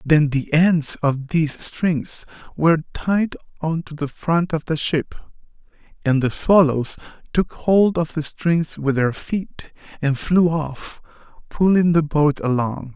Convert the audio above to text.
Then the ends of these strings were tied onto the front of the ship, and the swallows took hold of the strings with their feet and flew off, pulling the boat along.